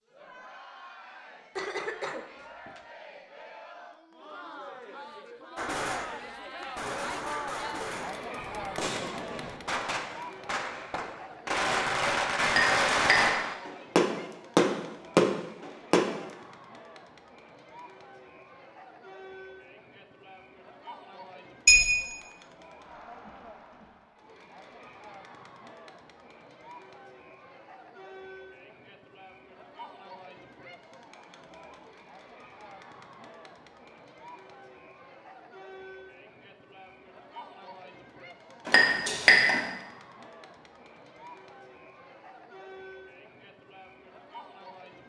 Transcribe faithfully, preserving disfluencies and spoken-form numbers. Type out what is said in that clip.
(no speech)